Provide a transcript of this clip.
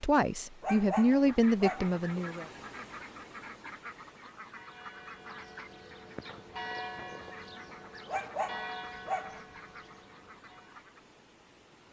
Twice you have nearly been the victim of a near relative.